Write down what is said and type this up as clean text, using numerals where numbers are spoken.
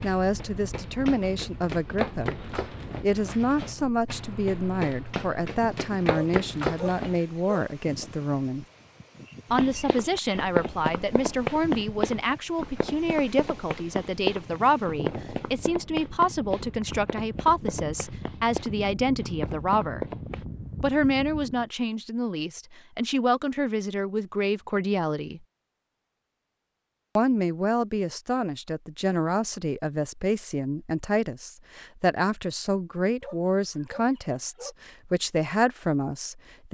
Now as to this determination of Agrippa, it is not so much to be admired, for at that time our nation had not made war against the Romans. On the supposition, I replied, that Mr. Hornby was in actual pecuniary difficulties at the date of the robbery, it seems to me possible to construct a hypothesis as to the identity of the robber. But her manner was not changed in the least, and she welcomed her visitor with grave cordiality. One may well be astonished at the generosity of Vespasian and Titus, that after so great wars and contests which they had from us,